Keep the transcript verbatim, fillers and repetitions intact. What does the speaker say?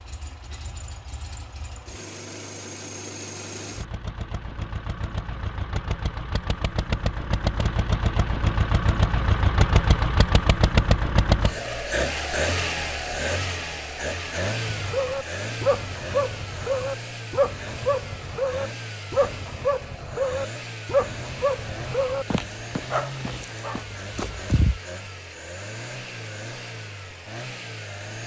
(no speech)